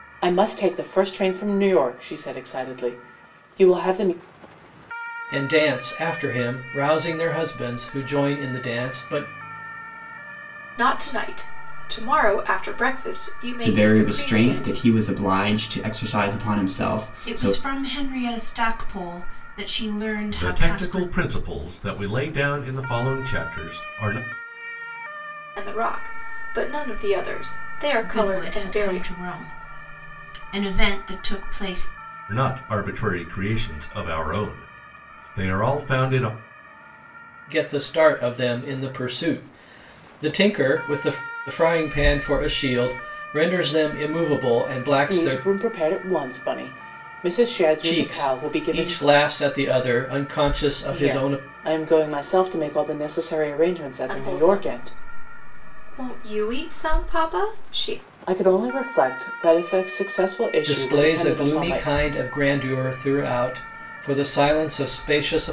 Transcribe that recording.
"I must take the first train from New York," she said excitedly. "You will have them..." and dance after him, rousing their husbands, who join in the dance, but "Not tonight. Tomorrow after breakfast you may..." The very restraint that he was obliged to exercise upon himself. It was from Henrietta Stackpole that she learned how... The technical principles that we lay down in the following chapters are not... and the rock, but none of the others. They are colored and very... to Rome. An event that took place... are not arbitrary creations of our own. They are all founded on... get the start of them in the pursuit. The tinker, with the frying pan for a shield, renders them immovable and blacks their... room prepared at once, Bunny. Mrs. Shadd's musicale will be given... Each laughs at the other, unconscious of his own... I am going myself to make all the necessary arrangements at the New York end. Won't you eat some, Papa? I could only reflect that if a successful issue... displays a gloomy kind of grandeur throughout, for the silence of spacious